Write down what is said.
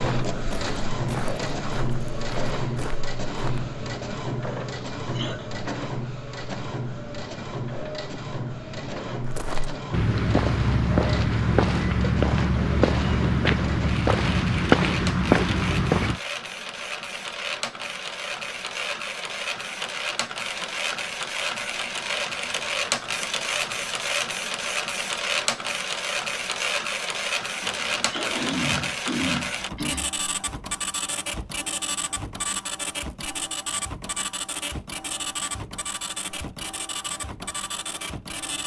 (no speech)